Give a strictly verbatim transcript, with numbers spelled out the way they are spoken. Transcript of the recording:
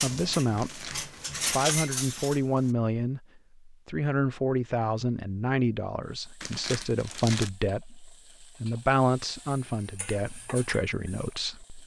of this amount, five hundred forty-one million, three hundred forty thousand ninety dollars consisted of funded debt, and the balance unfunded debt or treasury notes.